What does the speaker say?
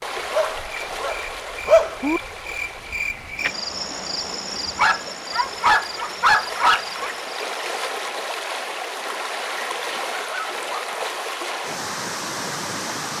(no speech)